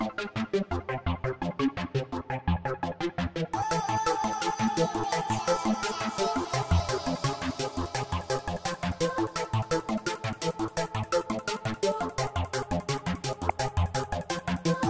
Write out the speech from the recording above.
(no speech)